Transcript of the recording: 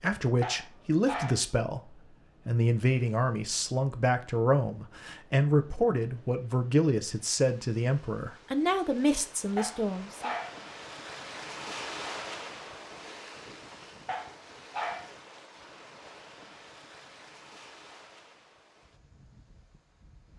after which he lifted the spell, and the invading army slunk back to Rome and reported what Virgilius had said to the emperor. And now the mists and the storms.